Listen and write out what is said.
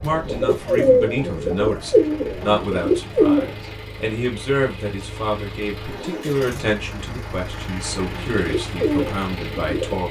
Marked enough for even Benito to notice it, not without surprise, and he observed that his father gave particular attention to the questions so curiously propounded by Torvald.